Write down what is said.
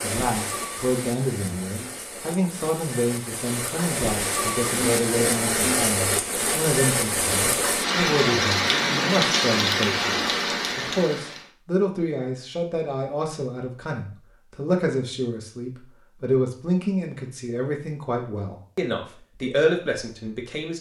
Sei lá, acordando de noite, having sono bem, ficando tão igual, porque se puder ler na nossa câmera, não é bem pensado, não vou dizer, what's going crazy? Of course, little Three Eyes shut that eye also out of cunning, to look as if she were asleep, but it was blinking and could see everything quite well. Enough, the Earl of Blessington became as